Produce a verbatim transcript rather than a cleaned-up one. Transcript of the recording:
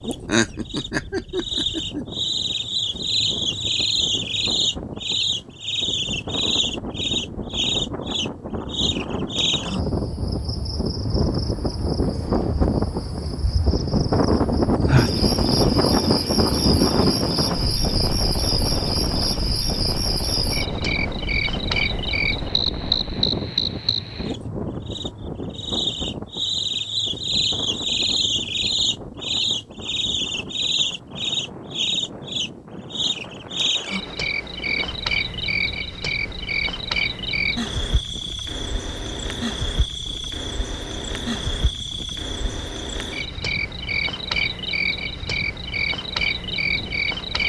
(no speech)